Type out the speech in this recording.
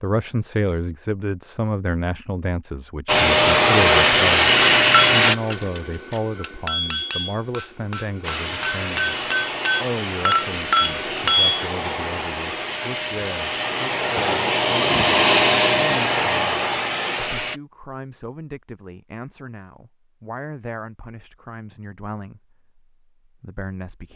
The Russian sailors exhibited some of their national dances, which they considered their pride, even although they followed upon the marvelous fandangos of the Spaniards. Oh, Your Excellency, ejaculated the elder, look there, If you do crime so vindictively, answer now. Why are there unpunished crimes in your dwelling? The Baroness became